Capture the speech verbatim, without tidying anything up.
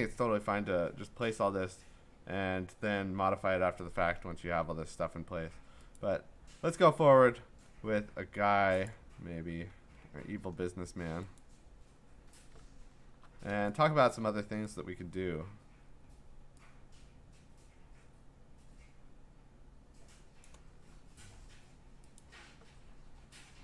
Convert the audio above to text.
It's totally fine to just place all this and then modify it after the fact once you have all this stuff in place. But let's go forward with a guy, maybe an evil businessman, and talk about some other things that we could do.